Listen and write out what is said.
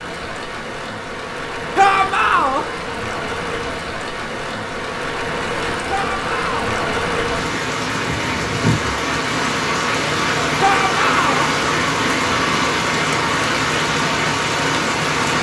Come on!